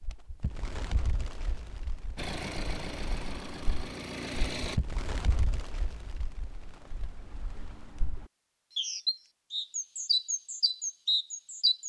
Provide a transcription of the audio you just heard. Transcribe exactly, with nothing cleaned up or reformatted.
(no speech)